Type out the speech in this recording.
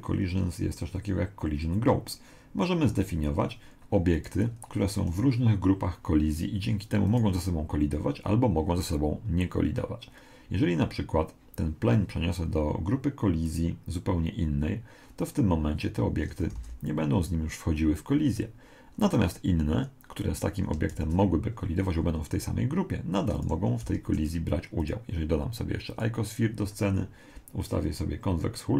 collisions jest coś takiego jak collision groups. Możemy zdefiniować obiekty, które są w różnych grupach kolizji i dzięki temu mogą ze sobą kolidować albo mogą ze sobą nie kolidować. Jeżeli na przykład ten plane przeniosę do grupy kolizji zupełnie innej, to w tym momencie te obiekty nie będą z nim już wchodziły w kolizję. Natomiast inne, które z takim obiektem mogłyby kolidować, bo będą w tej samej grupie, nadal mogą w tej kolizji brać udział. Jeżeli dodam sobie jeszcze icosphere do sceny, ustawię sobie convex hull,